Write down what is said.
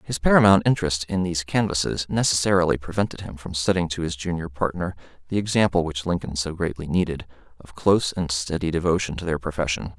His paramount interest in these canvases necessarily prevented him from setting to his junior partner the example which Lincoln so greatly needed, of close and steady devotion to their profession.